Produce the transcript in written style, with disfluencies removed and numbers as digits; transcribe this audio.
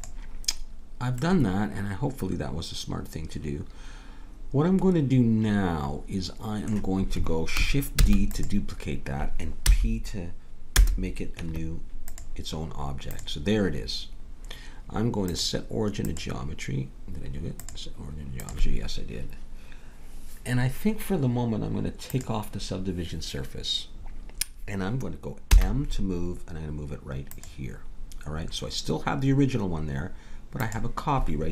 I've done that, and hopefully that was a smart thing to do. What I'm going to do now is I am going to go Shift D to duplicate that and P to make it its own object. So there it is. I'm going to set origin to geometry. Did I do it? Set origin to geometry. Yes, I did. And I think for the moment I'm going to take off the subdivision surface, and I'm going to go M to move, and I'm going to move it right here. All right. So I still have the original one there, but I have a copy right